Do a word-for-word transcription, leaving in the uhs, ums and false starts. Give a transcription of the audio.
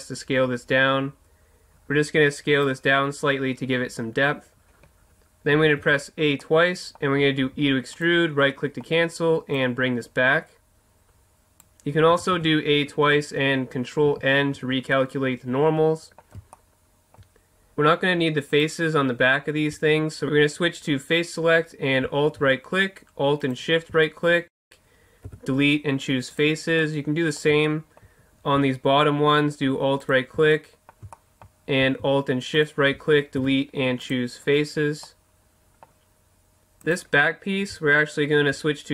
to scale this down. We're just going to scale this down slightly to give it some depth. Then we're going to press A twice, and we're going to do E to extrude, right click to cancel, and bring this back. You can also do A twice and Control N to recalculate the normals. We're not going to need the faces on the back of these things, so we're going to switch to Face Select and Alt right click, Alt and Shift right click, delete and choose Faces. You can do the same on these bottom ones, do Alt right click and Alt and Shift right click, delete and choose Faces. This back piece, we're actually going to switch to